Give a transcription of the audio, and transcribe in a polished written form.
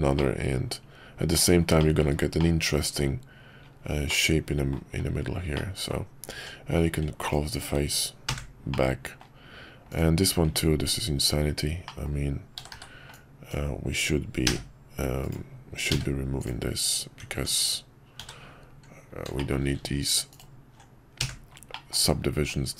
another, and at the same time you're gonna get an interesting shape in the middle here. So you can close the face back, and this one too, this is insanity. I mean, we should be removing this, because we don't need these subdivisions